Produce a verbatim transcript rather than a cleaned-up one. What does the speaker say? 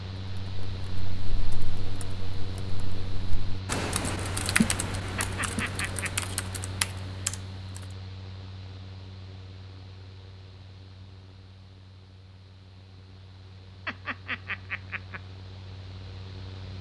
(no speech)